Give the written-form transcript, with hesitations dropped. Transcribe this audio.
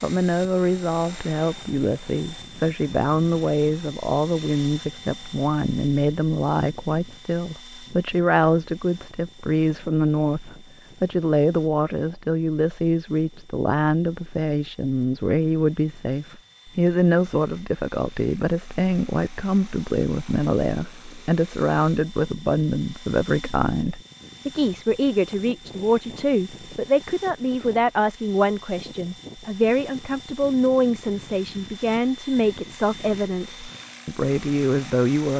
But Minerva resolved to help Ulysses, so she bound the ways of all the winds except one, and made them lie quite still. But she roused a good stiff breeze from the north, that should lay the waters till Ulysses reached the land of the Phaeacians, where he would be safe. He is in no sort of difficulty, but is staying quite comfortably with Menelaus, and is surrounded with abundance of every kind. The geese were eager to reach the water too, but they could not leave without asking one question. A very uncomfortable gnawing sensation began to make itself evident. I pray to you as though you were